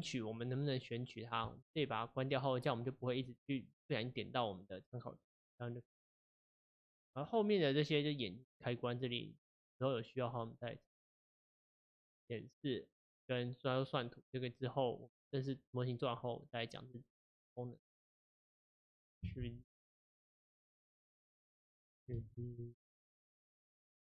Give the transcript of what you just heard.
举，我们能不能选取它？可以把它关掉后，这样我们就不会一直去不小心点到我们的参考图，这样就。然后后面的这些就眼开关这里，之后有需要的话，我们再显示跟算图这个之后，这是模型做完后再来讲这功能。3D